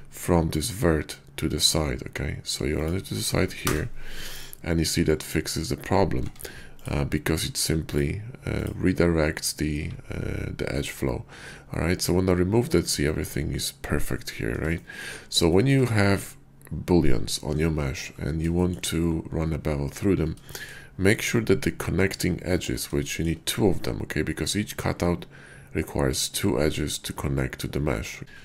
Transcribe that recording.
from this vert to the side. Okay, so you run it to the side here, and you see that fixes the problem because it simply redirects the edge flow. All right, so when I remove that, see, everything is perfect here, right? So when you have booleans on your mesh and you want to run a bevel through them, make sure that the connecting edges, which you need 2 of them, okay, because each cutout requires 2 edges to connect to the mesh.